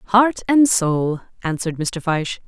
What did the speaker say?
"Heart and soul," answered Mr. Fyshe.